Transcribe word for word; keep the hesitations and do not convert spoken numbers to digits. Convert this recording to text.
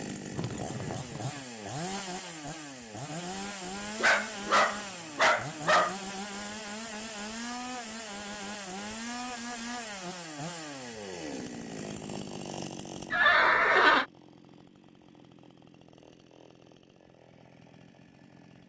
(no speech)